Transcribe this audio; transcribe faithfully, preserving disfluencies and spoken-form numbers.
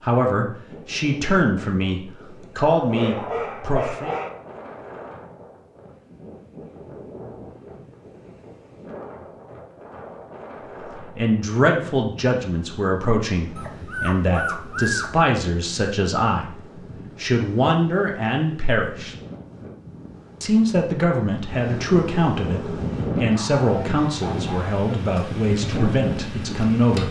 However, she turned from me, called me profane. And dreadful judgments were approaching, and that despisers such as I should wander and perish. It seems that the government had a true account of it, and several councils were held about ways to prevent its coming over.